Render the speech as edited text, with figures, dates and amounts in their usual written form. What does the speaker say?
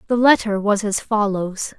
The letter was as follows.